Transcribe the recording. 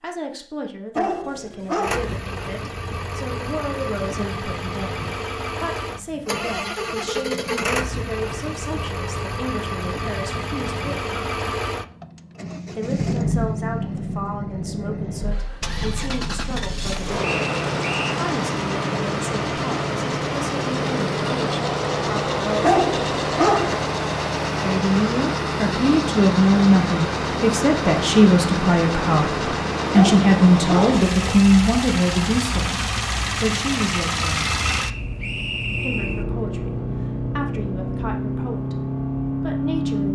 As an exploiter, the Corsican is a bit, so the war arose and put him down. But, safely dead, his shade continues to brave so sumptuous that Englishmen in Paris refused to live. They lifted themselves out of the fog and smoke and soot, and seemed to struggle for the day. Honestly, they made the same cause, this was an invitation, Lady Muriel appeared to have known nothing, except that she was to play a part, and she had been told that the King wanted her to do so, but she was left out. Hymn for poetry, after you have caught your poet, but nature